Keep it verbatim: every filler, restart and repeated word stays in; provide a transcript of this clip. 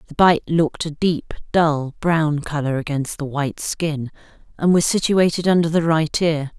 The bite looked a deep, dull brown colour against the white skin, and was situated under the right ear.